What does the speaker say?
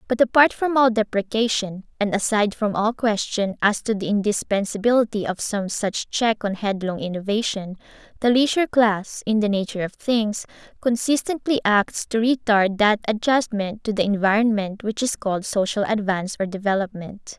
But apart from all deprecation, and aside from all question as to the indispensability of some such check on headlong innovation, the leisure class, in the nature of things, consistently acts to retard that adjustment to the environment which is called social advance or development.